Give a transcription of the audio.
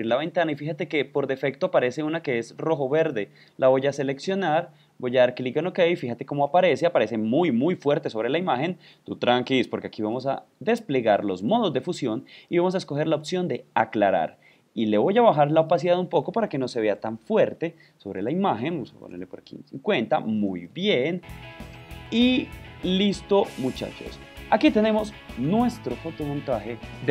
la ventana y fíjate que por defecto aparece una que es rojo-verde. La voy a seleccionar, voy a dar clic en OK y fíjate cómo aparece muy fuerte sobre la imagen. Tú tranquis, porque aquí vamos a desplegar los modos de fusión y vamos a escoger la opción de aclarar. Y le voy a bajar la opacidad un poco para que no se vea tan fuerte sobre la imagen. Vamos a ponerle por aquí 50, muy bien. Y listo, muchachos. Aquí tenemos nuestro fotomontaje